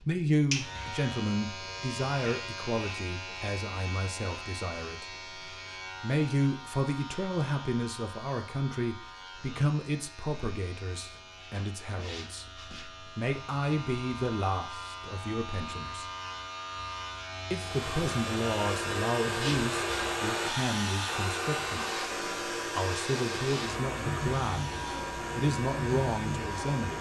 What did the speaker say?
May you, gentlemen, desire equality as I myself desire it. May you, for the eternal happiness of our country, become its propagators and its heralds. May I be the last of your pensioners. If the present laws allow abuse, we can reconstruct them. Our civil code is not the Quran. It is not wrong to examine